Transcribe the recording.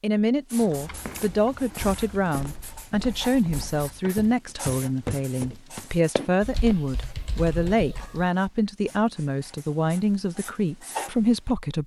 In a minute more, the dog had trotted round and had shown himself through the next hole in the paling, pierced further inward, where the lake ran up into the outermost of the windings of the creek. From his pocket a